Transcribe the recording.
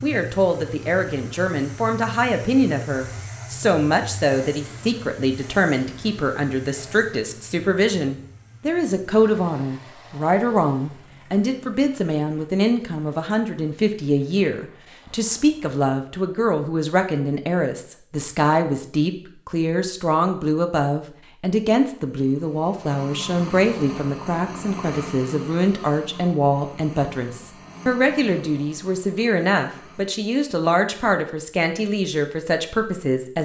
We are told that the arrogant German formed a high opinion of her, so much so that he secretly determined to keep her under the strictest supervision. There is a code of honor, right or wrong, and it forbids a man with an income of 150 a year to speak of love to a girl who is reckoned an heiress. The sky was deep, clear, strong blue above, and against the blue the wallflowers shone bravely from the cracks and crevices of ruined arch and wall and buttress. Her regular duties were severe enough, but she used a large part of her scanty leisure for such purposes as